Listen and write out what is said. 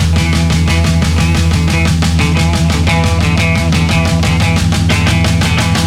(no speech)